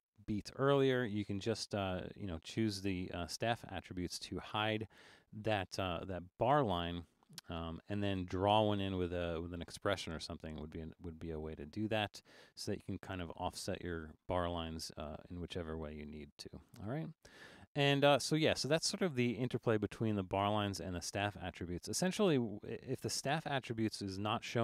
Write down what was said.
beats earlier, you can just choose the staff attributes to hide that bar line, and then draw one in with an expression or something would be a way to do that, so that you can kind of offset your bar lines in whichever way you need to. All right. And so that's sort of the interplay between the bar lines and the staff attributes. Essentially, if the staff attributes is not shown